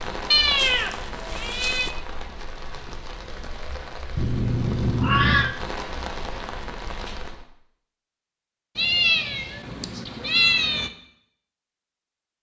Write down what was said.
(no speech)